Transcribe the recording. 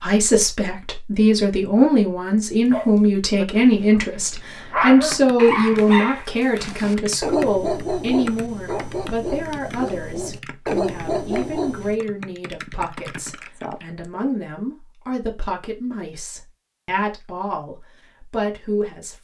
I suspect these are the only ones in whom you take any interest, and so you will not care to come to school anymore. But there are others who have even greater need of pockets, and among them are the pocket mice. At all, but who has